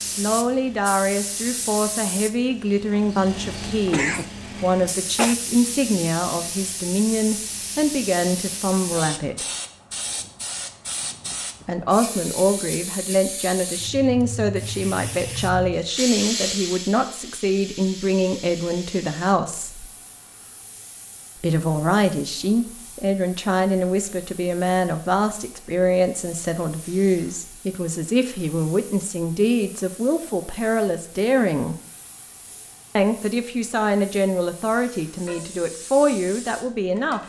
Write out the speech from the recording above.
Slowly Darius drew forth a heavy, glittering bunch of keys, one of the chief insignia of his dominion, and began to fumble at it. And Osmond Orgreave had lent Janet a shilling so that she might bet Charlie a shilling that he would not succeed in bringing Edwin to the house. "Bit of all right, is she?" Edwin tried in a whisper to be a man of vast experience and settled views. It was as if he were witnessing deeds of wilful, perilous daring. "Think that if you sign a general authority to me to do it for you, that will be enough.